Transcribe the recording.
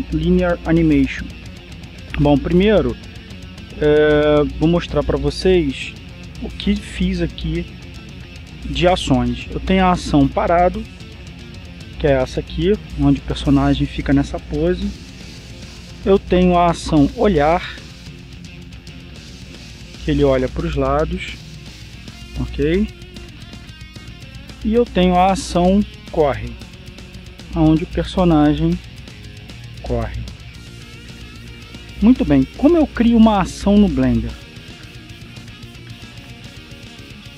Linear Animation. Bom, primeiro vou mostrar para vocês o que fiz aqui de ações. Eu tenho a ação parado, que é essa aqui, onde o personagem fica nessa pose. Eu tenho a ação olhar, que ele olha para os lados, ok? E eu tenho a ação corre, onde o personagem corre. Muito bem, como eu crio uma ação no Blender?